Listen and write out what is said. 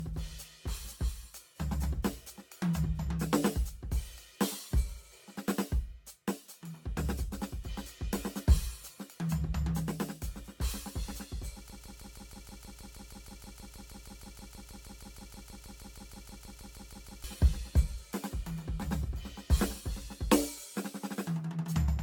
(no speech)